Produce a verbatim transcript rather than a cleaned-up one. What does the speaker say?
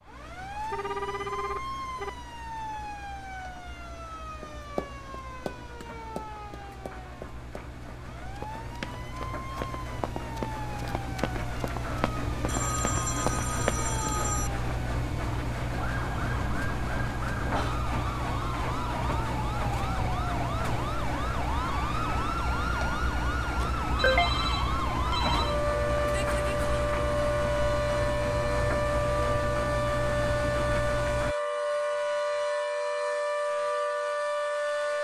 (no speech)